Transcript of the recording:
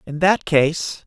In that case,